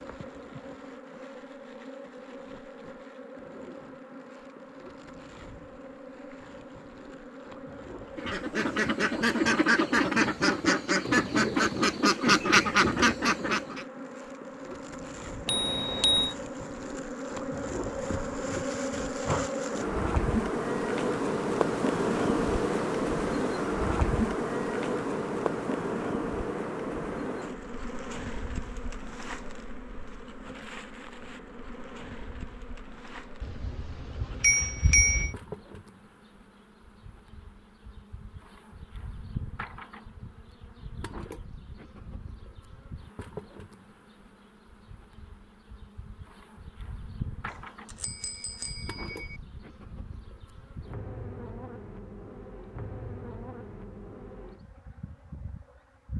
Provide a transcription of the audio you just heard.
(no speech)